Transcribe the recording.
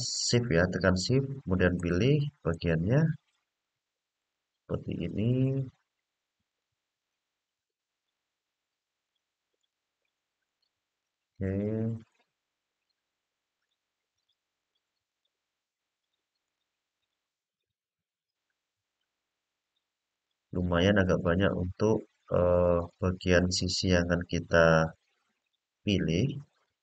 shift ya, tekan shift, kemudian pilih bagiannya seperti ini. Oke. Lumayan agak banyak untuk bagian sisi yang akan kita pilih.